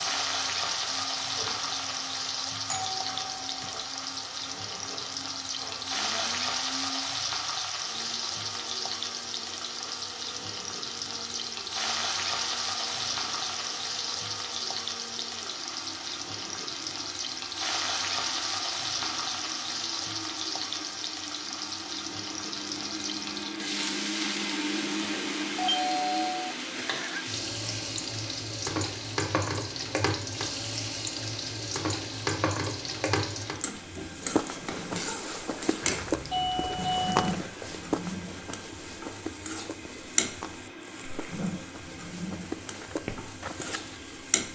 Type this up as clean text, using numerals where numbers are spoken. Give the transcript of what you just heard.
(no speech)